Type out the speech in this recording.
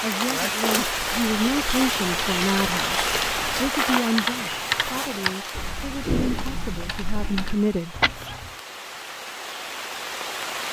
Evidently, there was no patient for an outhouse. They could be unjust. Probably, it would be impossible to have him committed.